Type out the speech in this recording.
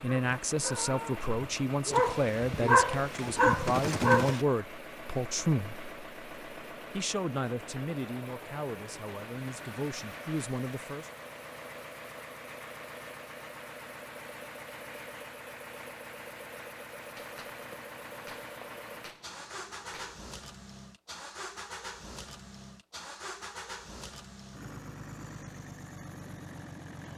In an access of self-reproach, he once declared that his character was comprised in one word, poltroon. He showed neither timidity nor cowardice, however, in his devotion. He was one of the first.